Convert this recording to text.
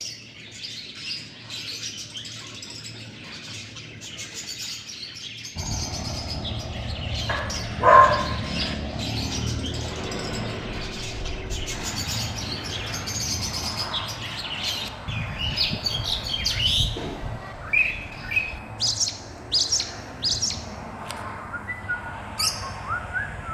(no speech)